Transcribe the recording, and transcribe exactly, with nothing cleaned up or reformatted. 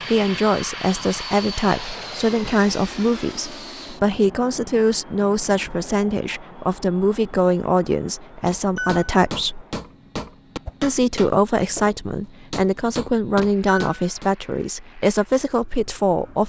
He enjoys, as does every type, certain kinds of movies, but he constitutes no such percentage of the movie-going audience as some other types. Tendency to overexcitement and the consequent running down of his batteries is a physical pitfall of